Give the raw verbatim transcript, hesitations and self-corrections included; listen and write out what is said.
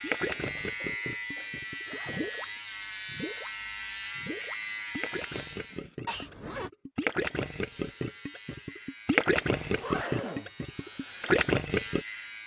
(no speech)